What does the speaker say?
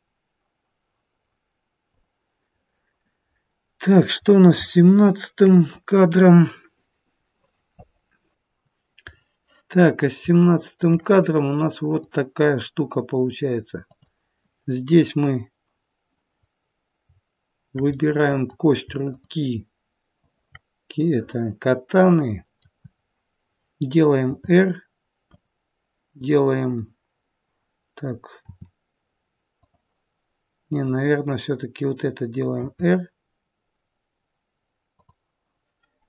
Так, что у нас с 17 кадром? Так, а с 17 кадром у нас вот такая штука получается. Здесь мы выбираем кость руки, это катаны, делаем R, делаем так, не, наверное, все-таки вот это делаем R,